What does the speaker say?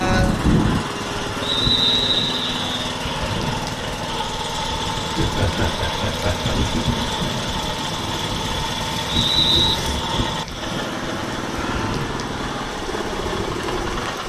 (no speech)